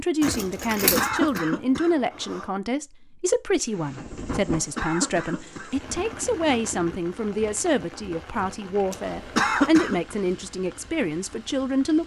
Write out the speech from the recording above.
Introducing the candidates' children into an election contest is a pretty one, said Mrs. Panstreppen. It takes away something from the acerbity of party warfare, and it makes an interesting experience for children to look